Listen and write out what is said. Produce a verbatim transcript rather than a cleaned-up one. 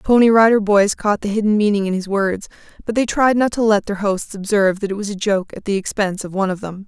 Pony Rider Boys caught the hidden meaning in his words, but they tried not to let their hosts observe that it was a joke at the expense of one of them.